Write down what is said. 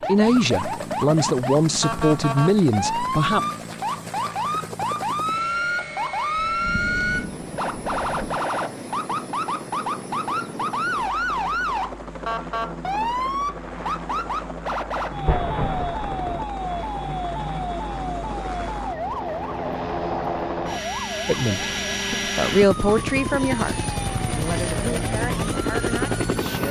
In Asia, lands that once supported millions, perhaps but real poetry from your heart. Whether the blue carrot is hard or not.